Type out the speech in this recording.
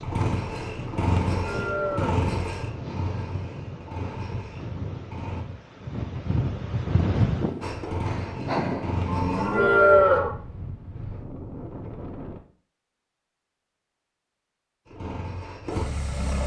(no speech)